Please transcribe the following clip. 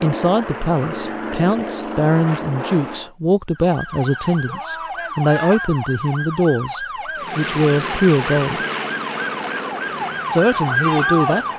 Inside the palace, counts, barons, and dukes walked about as attendants, and they opened to him the doors, which were of pure gold. "Certain he will do that